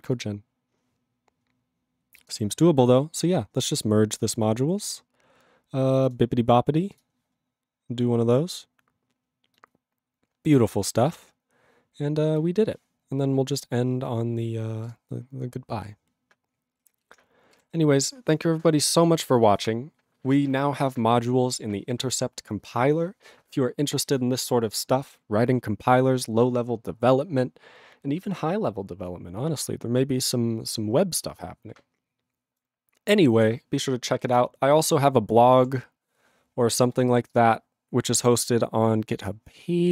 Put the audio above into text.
code gen. Seems doable though. So yeah, let's just merge this modules. Bippity boppity. Do one of those. Beautiful stuff. And we did it. And then we'll just end on the goodbye. Anyways, thank you everybody so much for watching. We now have modules in the Intercept compiler. If you are interested in this sort of stuff, writing compilers, low-level development, and even high-level development, honestly, there may be some web stuff happening. Anyway, be sure to check it out. I also have a blog or something like that, which is hosted on GitHub Page.